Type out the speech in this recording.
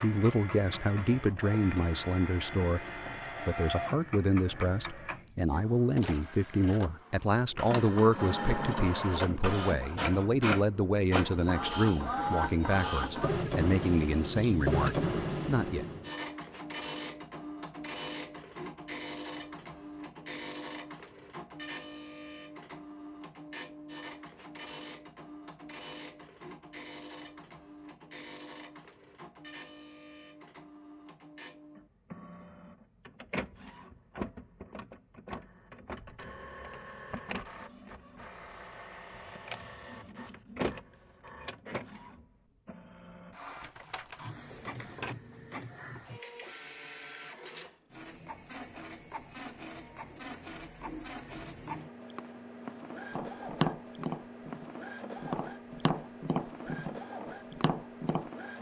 He little guessed how deep it drained my slender store. But there's a heart within this breast, and I will lend you 50 more. At last all the work was picked to pieces and put away, and the lady led the way into the next room, walking backwards, and making the insane remark, "Not yet."